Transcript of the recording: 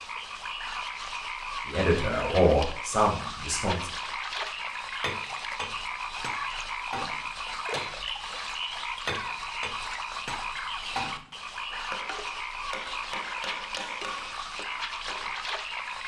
the editor or some response.